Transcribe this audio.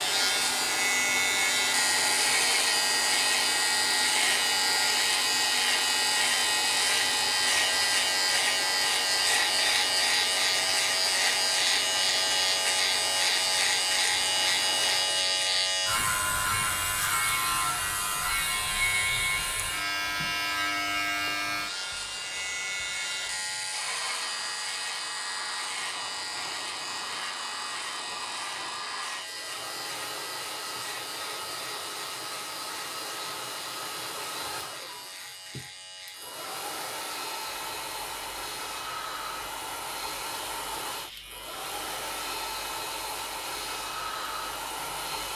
(no speech)